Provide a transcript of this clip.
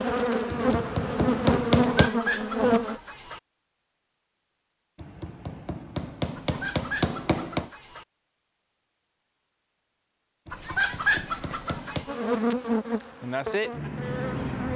And that's it.